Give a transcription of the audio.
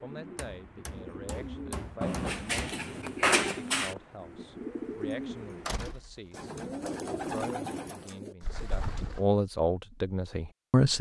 On that day began a reaction in favour of the house. Reaction would never cease, the throne had again been set up in all its old dignity.